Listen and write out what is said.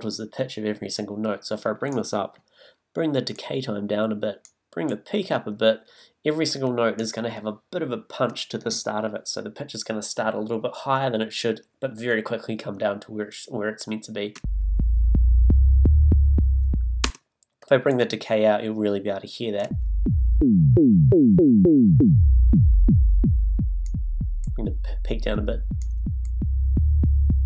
was the pitch of every single note. So if I bring this up, bring the decay time down a bit, bring the peak up a bit, every single note is going to have a bit of a punch to the start of it. So the pitch is going to start a little bit higher than it should, but very quickly come down to where it's meant to be. If I bring the decay out, you'll really be able to hear that. Bring the peak down a bit.